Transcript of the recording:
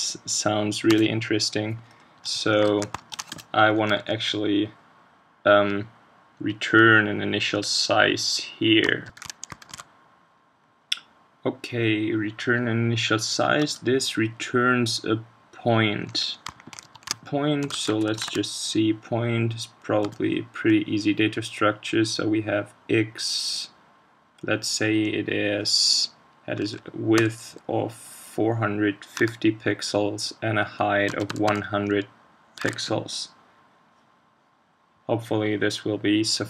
sounds really interesting. So I want to actually return an initial size here. Okay, return an initial size. This returns a point. So let's just see. Point is probably a pretty easy data structure. So we have x. Let's say it is at a width of 450 pixels and a height of 100 pixels. Hopefully this will be sufficient.